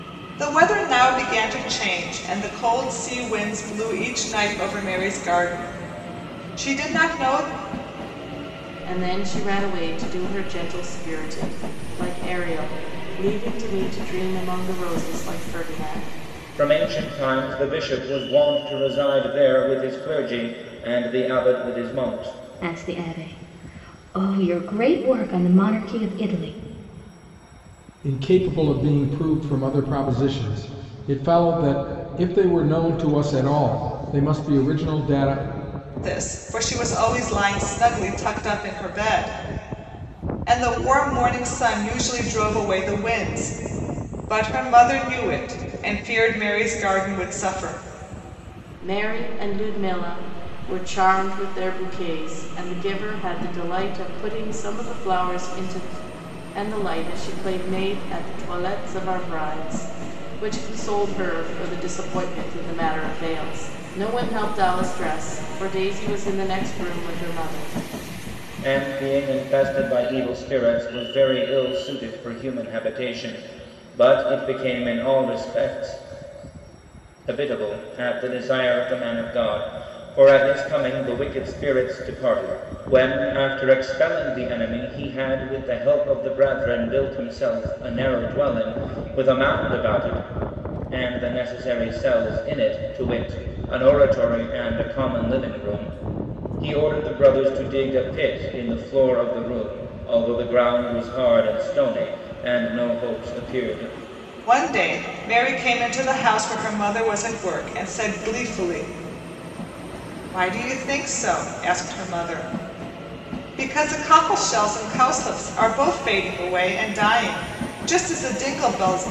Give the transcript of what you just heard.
The weather now began to change, and the cold sea winds blew each night over Mary's garden. She did not know. And then she ran away to do her gentle spirited, like Ariel, leaving me to dream among the roses like Ferdinand. From ancient times the bishop was wont to reside there with his clergy, and the abbot with his monks. Asked the abbé. Oh, your great work on the monarchy of Italy. Incapable of being proved from other propositions, it followed that if they were known to us at all, they must be original data. This, for she was always lying snugly tucked up in her bed, and the warm morning sun usually drove away the winds. But her mother knew it, and feared Mary's garden would suffer. Mary and Ludmilla were charmed with their bouquets, and the giver had the delight of putting some of the flowers into and the light as she played maid at the toilettes of our brides, which consoled her for the disappointment in the matter of veils. No one helped Alice dress, for Daisy was in the next room with her mother. And being infested by evil spirits was very ill suited for human habitation, but it became in all respects habitable at the desire of the man of God. For at his coming the wicked spirits departed, when, after expelling the enemy, he had, with the help of the brethren, built himself a narrow dwelling, with a mound about it, and the necessary cells in it, to wit, an oratory and a common living room. He ordered the brothers to dig a pit in the floor of the room, although the ground was hard and stony, and no hopes appeared. One day, Mary came into the house where her mother was at work, and said gleefully, "Why do you think so?" asked her mother. "Because the cockle shells and cowslips are both fading away and dying, just as the dingle bells